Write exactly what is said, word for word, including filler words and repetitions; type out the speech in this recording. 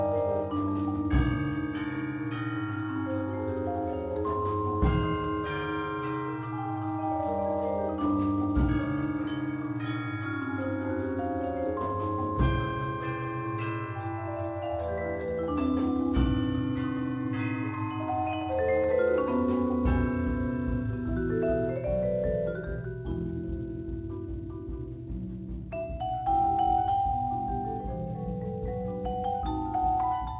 (no speech)